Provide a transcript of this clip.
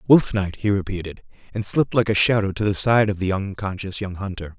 "Wolf Knight," he repeated, and slipped like a shadow to the side of the unconscious young hunter.